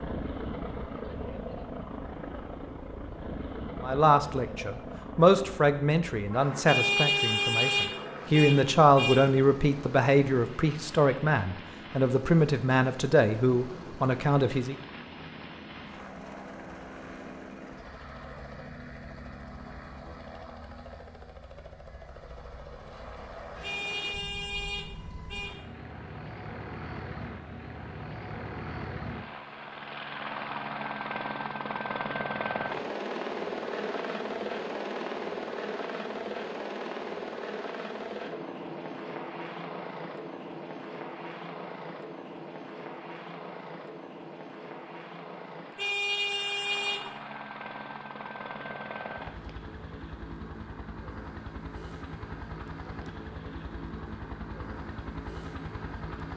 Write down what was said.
My last lecture, most fragmentary and unsatisfactory information. Herein the child would only repeat the behaviour of prehistoric man and of the primitive man of today who, on account of his